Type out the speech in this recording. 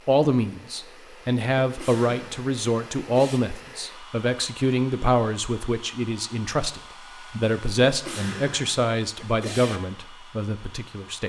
all the means and have a right to resort to all the methods of executing the powers with which it is entrusted, that are possessed and exercised by the government of the particular state.